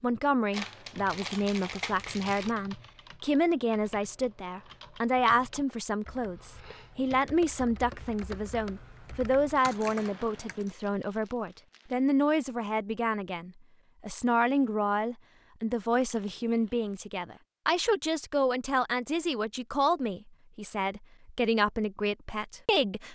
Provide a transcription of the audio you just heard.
Montgomery, that was the name of the flaxen-haired man, came in again as I stood there, and I asked him for some clothes. He lent me some duck things of his own, for those I had worn in the boat had been thrown overboard. Then the noise overhead began again, a snarling growl, and the voice of a human being together. "I shall just go and tell Aunt Izzie what you called me," he said, getting up in a great pet. "Pig!